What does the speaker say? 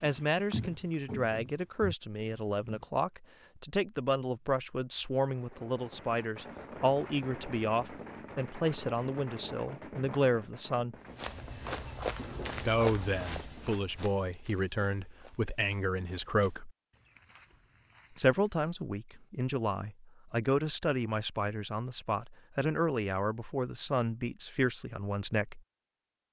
As matters continue to drag, it occurs to me at 11 o'clock to take the bundle of brushwood swarming with the little spiders, all eager to be off, and place it on the windowsill in the glare of the sun. "Go then, foolish boy," he returned, with anger in his croak. Several times a week, in July, I go to study my spiders on the spot at an early hour before the sun beats fiercely on one's neck.